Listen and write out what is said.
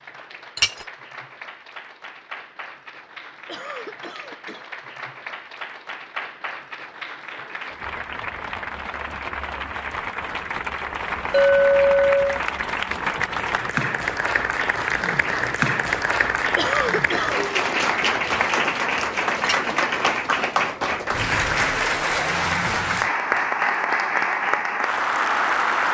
(no speech)